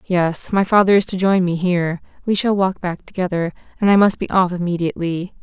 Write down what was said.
Yes, my father is to join me here. We shall walk back together, and I must be off immediately.